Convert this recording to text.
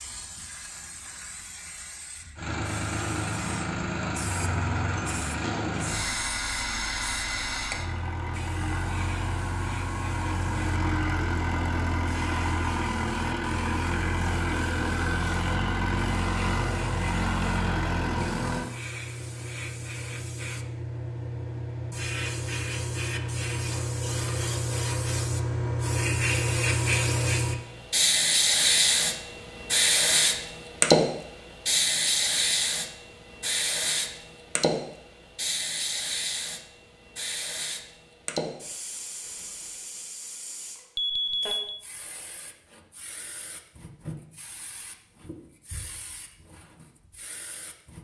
(no speech)